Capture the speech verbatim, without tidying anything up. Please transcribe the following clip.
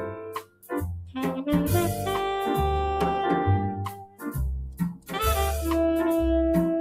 (no speech)